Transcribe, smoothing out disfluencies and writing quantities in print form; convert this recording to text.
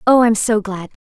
Oh, I'm so glad.